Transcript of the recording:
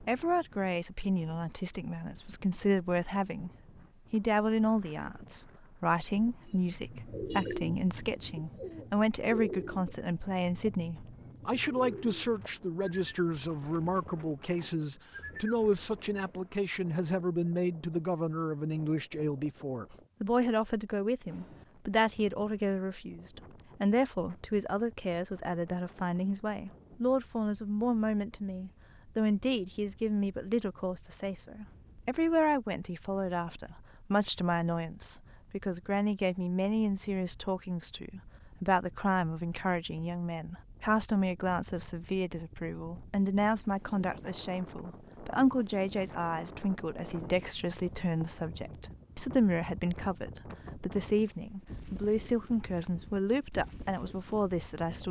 Everard Gray's opinion on artistic matters was considered worth having. He dabbled in all the arts, writing, music, acting and sketching, and went to every good concert and play in Sydney. I should like to search the registers of remarkable cases to know if such an application has ever been made to the governor of an English jail before. The boy had offered to go with him, but that he had altogether refused, and therefore to his other cares was added that of finding his way. Lord Fawn is of more moment to me, though indeed he has given me but little cause to say so. Everywhere I went he followed after, much to my annoyance, because Granny gave me many and serious talkings to about the crime of encouraging young men, cast on me a glance of severe disapproval, and denounced my conduct as shameful, but Uncle JJ's eyes twinkled as he dexterously turned the subject. Most of the mirror had been covered, but this evening the blue silken curtains were looped up, and it was before this that I stood